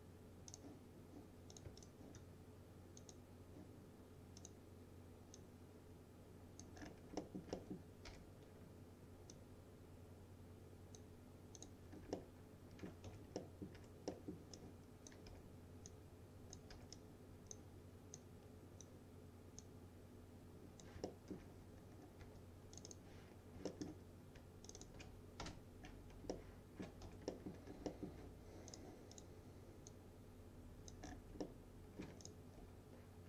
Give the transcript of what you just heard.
(no speech)